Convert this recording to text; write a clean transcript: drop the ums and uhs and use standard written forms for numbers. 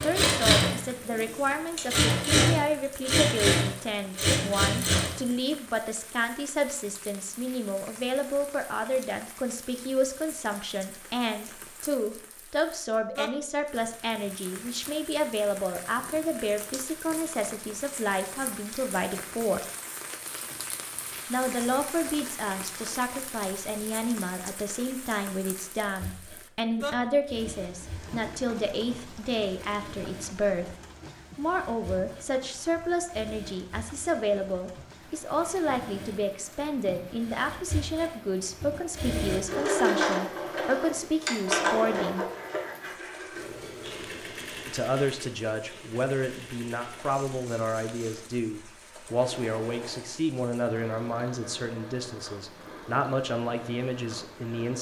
Third thought is that the requirements of pecuniary reputability tend, 1. to leave but a scanty subsistence minimum available for other than conspicuous consumption, and 2. to absorb any surplus energy which may be available after the bare physical necessities of life have been provided for. Now the law forbids us to sacrifice any animal at the same time with its dam, and in other cases, not till the 8th day after its birth. Moreover, such surplus energy as is available is also likely to be expended in the acquisition of goods for conspicuous consumption or conspicuous hoarding. To others to judge, whether it be not probable that our ideas do, whilst we are awake, succeed one another in our minds at certain distances, not much unlike the images in the